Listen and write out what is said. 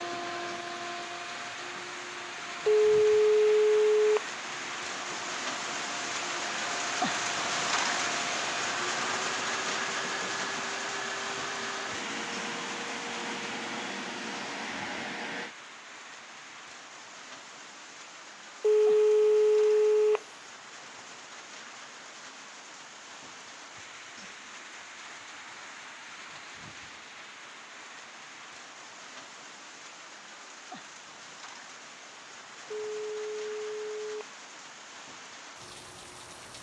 (no speech)